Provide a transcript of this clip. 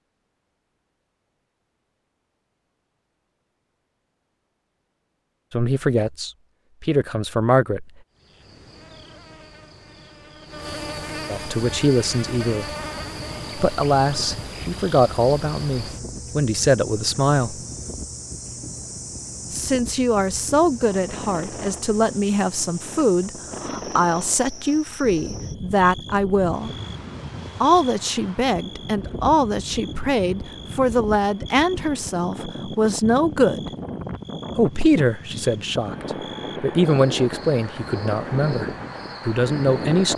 So when he forgets, Peter comes for Margaret, to which he listens eagerly. But alas, he forgot all about me. Wendy said it with a smile. Since you are so good at heart as to let me have some food, I'll set you free, that I will. All that she begged and all that she prayed for the lad and herself was no good. Oh, Peter, she said, shocked. But even when she explained, he could not remember. Who doesn't know any